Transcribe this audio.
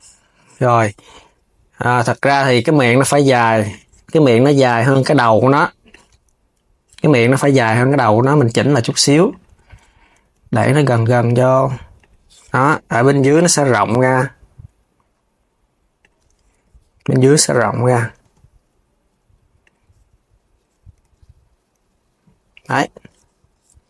Rồi, thật ra thì cái miệng nó phải dài, cái miệng nó dài hơn cái đầu của nó. Cái miệng nó phải dài hơn cái đầu của nó, mình chỉnh là chút xíu. Để nó gần vô. Đó, ở bên dưới nó sẽ rộng ra. Bên dưới sẽ rộng ra. Đấy.